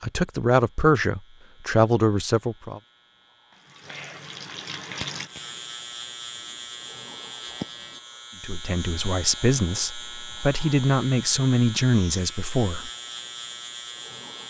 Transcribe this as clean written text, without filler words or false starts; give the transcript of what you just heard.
I took the route of Persia, traveled over several provinces. To attend to his wife's business, but he did not make so many journeys as before.